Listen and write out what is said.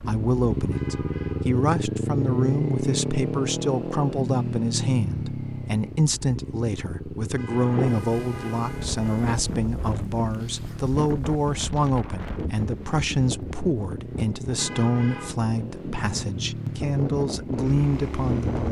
I will open it." He rushed from the room with his paper still crumpled up in his hand. An instant later, with a groaning of old locks and a rasping of bars, the low door swung open, and the Prussians poured into the stone-flagged passage. Candles gleamed upon the